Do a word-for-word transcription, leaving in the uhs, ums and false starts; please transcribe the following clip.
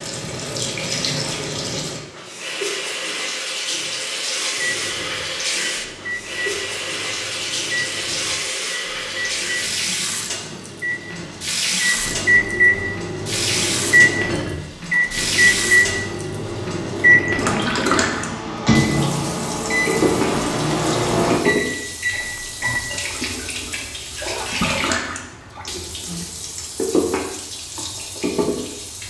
(no speech)